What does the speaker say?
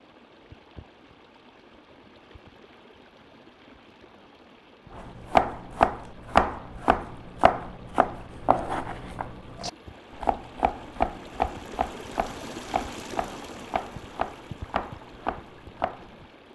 (no speech)